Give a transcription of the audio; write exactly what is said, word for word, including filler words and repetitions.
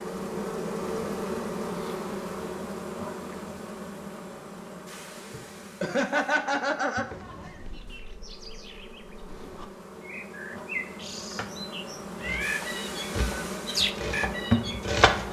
(no speech)